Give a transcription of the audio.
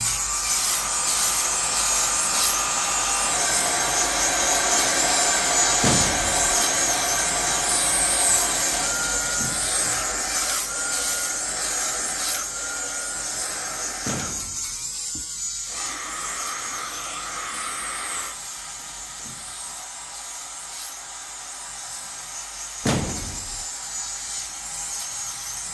(no speech)